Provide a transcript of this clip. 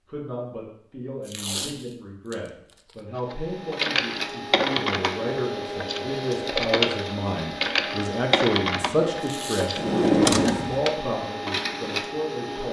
could not but feel an immediate regret, but how painful it is to see that a writer of such vigorous powers of mind was actually in such distress that a small profit was so shortly